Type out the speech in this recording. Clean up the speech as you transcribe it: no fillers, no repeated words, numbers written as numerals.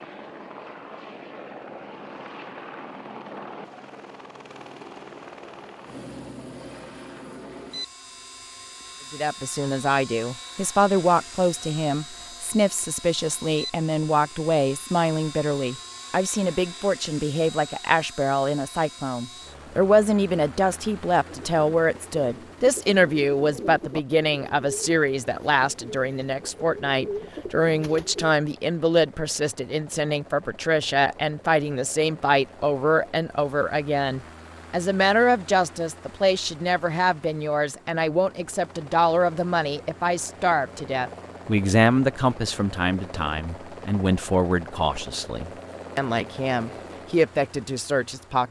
Get up as soon as I do. His father walked close to him, sniffed suspiciously, and then walked away, smiling bitterly. I've seen a big fortune behave like an ash barrel in a cyclone. There wasn't even a dust heap left to tell where it stood. This interview was but the beginning of a series that lasted during the next fortnight, during which time the invalid persisted in sending for Patricia and fighting the same fight over and over again. As a matter of justice, the place should never have been yours, and I won't accept $1 of the money if I starve to death. We examined the compass from time to time and went forward cautiously. And like him, he affected to search his pockets